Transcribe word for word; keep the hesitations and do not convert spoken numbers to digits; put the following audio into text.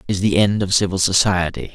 is the end of civil society.